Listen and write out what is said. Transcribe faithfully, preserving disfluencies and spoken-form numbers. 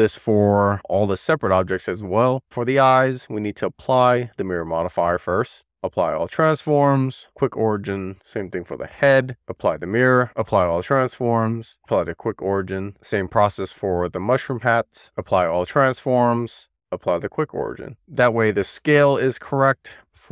this for all the separate objects as well. For the eyes, we need to apply the mirror modifier first. Apply all transforms, quick origin, same thing for the head. Apply the mirror, apply all transforms, apply the quick origin. Same process for the mushroom hats. Apply all transforms, apply the quick origin. That way the scale is correct